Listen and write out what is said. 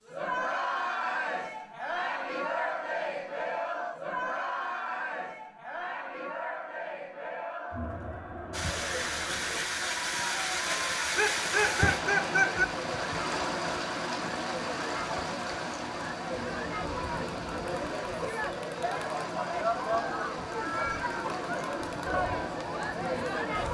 Surprise! Happy birthday, Bill! Surprise! Happy birthday,